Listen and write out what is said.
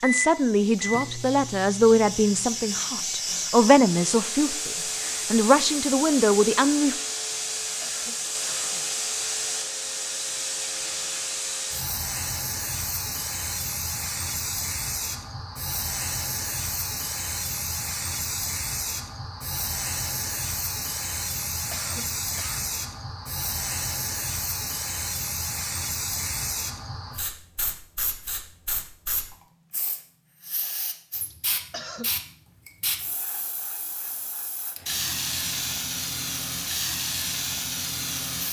and suddenly he dropped the letter as though it had been something hot, or venomous, or filthy, and rushing to the window with the